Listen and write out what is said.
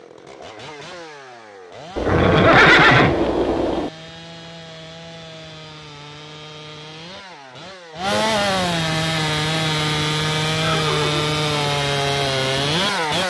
(no speech)